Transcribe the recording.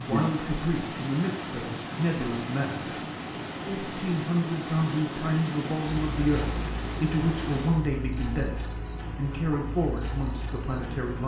Once a Greek in the midst of nebulous matter, 1,800,000 times the volume of the Earth, into which will one day be condensed and carried forward amongst the planetary bodies.